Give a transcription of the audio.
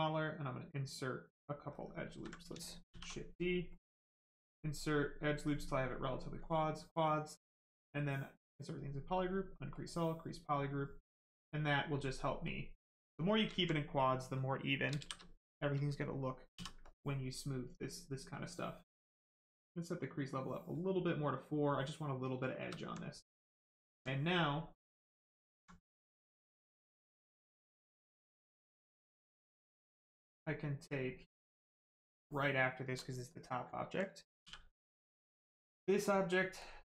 collar, and I'm going to insert a couple edge loops. Let's Shift D, insert edge loops till I have it relatively quads, and then as everything's in polygroup, uncrease all, crease polygroup, and that will just help me. The more you keep it in quads, the more even everything's going to look when you smooth this kind of stuff. Let's set the crease level up a little bit more to 4. I just want a little bit of edge on this. And now, I can take right after this, because it's the top object, this object,